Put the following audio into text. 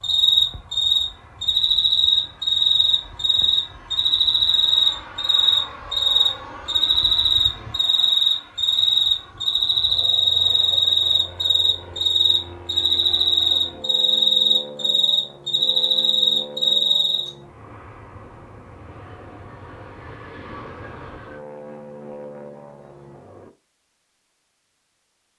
(no speech)